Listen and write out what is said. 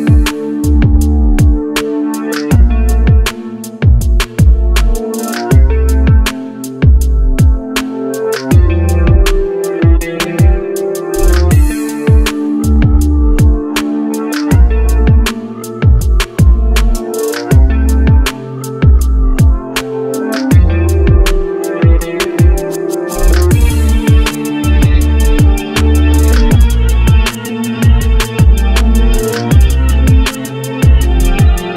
(no speech)